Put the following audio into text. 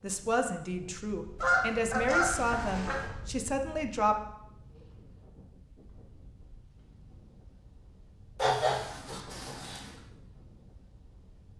This was indeed true, and as Mary saw them, she suddenly dropped.